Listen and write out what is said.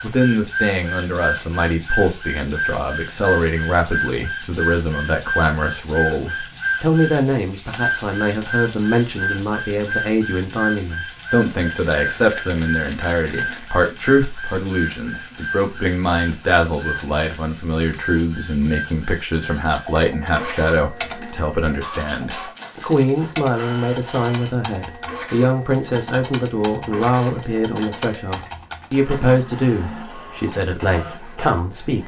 Within the thing under us, a mighty pulse began to throb, accelerating rapidly to the rhythm of that clamorous roll. Tell me their names. Perhaps I may have heard them mentioned and might be able to aid you in finding them. Don't think that I accept them in their entirety. Part truth, part illusion. The groping mind dazzled with light of unfamiliar truths and making pictures from half light and half shadow to help it understand. The Queen, smiling, made a sign with her head. The young princess opened the door and Raoul appeared on the threshold. "What do you propose to do?" she said at length. "Come, speak.